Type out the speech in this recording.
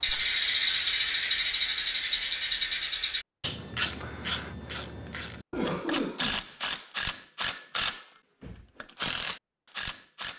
(no speech)